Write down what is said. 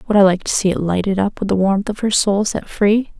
Would I like to see it lighted up with the warmth of her soul set free?